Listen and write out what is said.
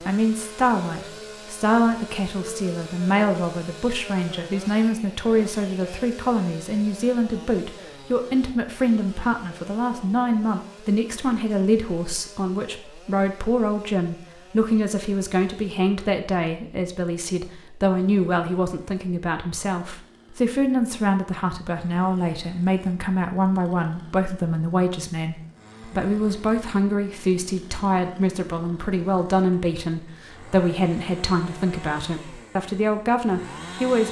I mean Starlight. Starlight the cattle stealer, the mail robber, the bushranger, whose name is notorious over the 3 colonies and New Zealand to boot. Your intimate friend and partner for the last 9 months. The next one had a lead horse on which rode poor old Jim, looking as if he was going to be hanged that day, as Billy said, though I knew well he wasn't thinking about himself. So Ferdinand surrounded the hut about an hour later and made them come out one by one, both of them and the wages man. But we was both hungry, thirsty, tired, miserable and pretty well done and beaten, though we hadn't had time to think about it. After the old governor, he always